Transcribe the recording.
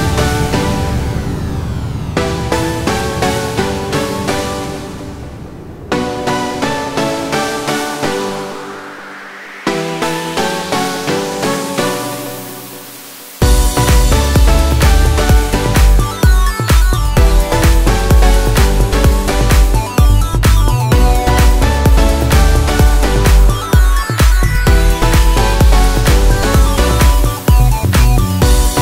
(no speech)